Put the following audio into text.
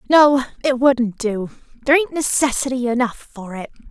No, it wouldn't do. There ain't necessity enough for it.